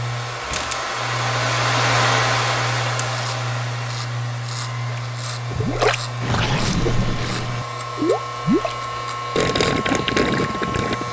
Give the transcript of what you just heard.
(no speech)